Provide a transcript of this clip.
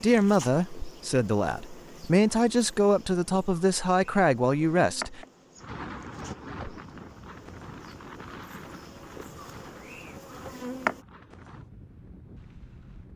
"Dear mother," said the lad, "mayn't I just go up to the top of this high crag while you rest?"